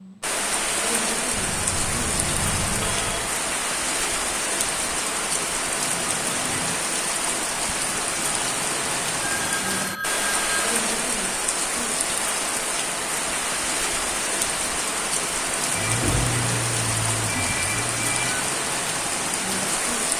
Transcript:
(no speech)